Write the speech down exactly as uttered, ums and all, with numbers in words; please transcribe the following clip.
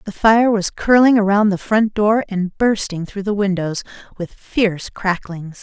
The fire was curling around the front door and bursting through the windows with fierce cracklings.